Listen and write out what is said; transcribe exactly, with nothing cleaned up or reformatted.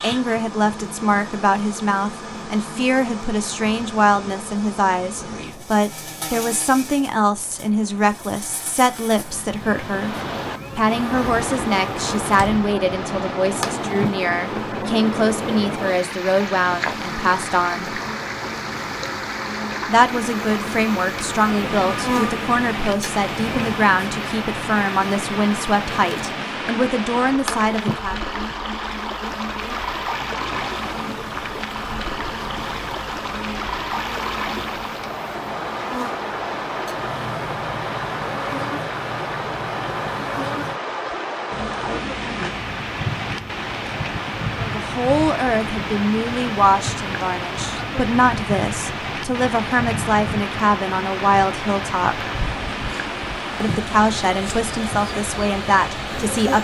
Anger had left its mark about his mouth, and fear had put a strange wildness in his eyes. But there was something else in his reckless, set lips that hurt her. Patting her horse's neck, she sat and waited until the voices drew nearer, came close beneath her as the road wound, and passed on. That was a good framework, strongly built, with the corner post set deep in the ground to keep it firm on this wind-swept height, and with a door in the side of the cabin. The whole earth had been newly washed and varnished, but not this. To live a hermit's life in a cabin on a wild hilltop, out of the cowshed and twist himself this way and that to see up